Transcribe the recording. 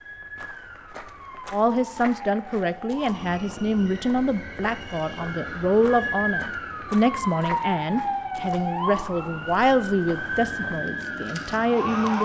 all his sums done correctly and had his name written on the blackboard on the roll of honor. The next morning Anne, having wrestled wildly with decimals the entire evening